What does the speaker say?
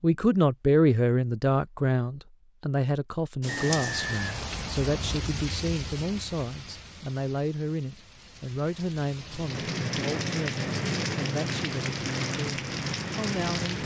We could not bury her in the dark ground, and they had a coffin of glass made, so that she could be seen from all sides, and they laid her in it, and wrote her name upon it in gold letters, and that she was a king's daughter. Oh, now,